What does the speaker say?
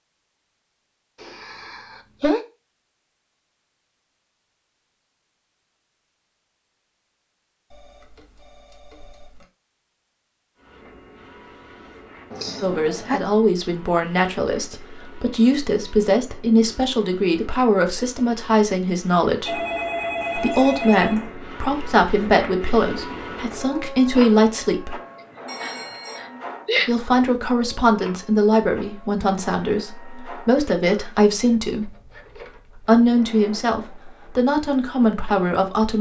え？Silvers had always been born naturalist, but Eustace possessed in a special degree the power of systematizing his knowledge. The old man, propped up in bed with pillows, had sunk into a light sleep. "You'll find your correspondence in the library," went on Saunders. "Most of it I've seen to." Unknown to himself, the not uncommon power of automatic